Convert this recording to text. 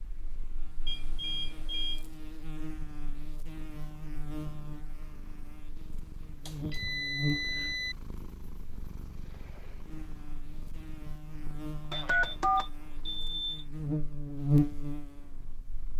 (no speech)